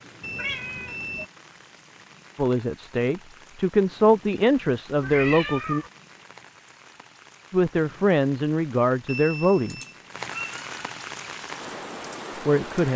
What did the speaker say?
Is at stake, to consult the interests of their local community with their friends in regard to their voting, where it could have